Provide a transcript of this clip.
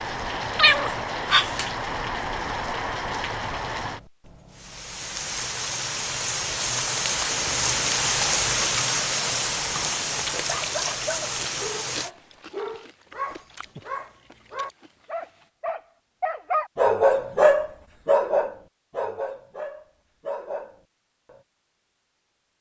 (no speech)